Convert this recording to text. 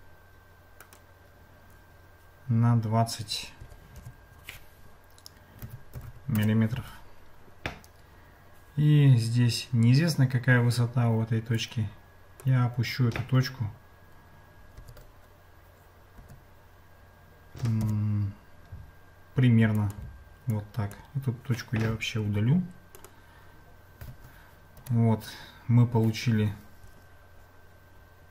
на 20 миллиметров. И здесь неизвестно, какая высота у этой точки. Я опущу эту точку примерно вот так. Эту точку я вообще удалю. Вот, мы получили